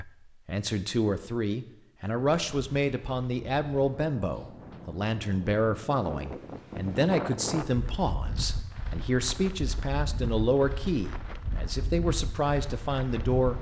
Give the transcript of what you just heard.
answered 2 or 3, and a rush was made upon the Admiral Benbow, the lantern-bearer following, and then I could see them pause and hear speeches passed in a lower key, as if they were surprised to find the door